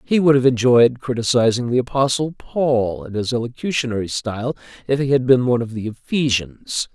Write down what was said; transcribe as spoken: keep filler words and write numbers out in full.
He would have enjoyed criticizing the Apostle Paul and his elocutionary style if he had been one of the Ephesians.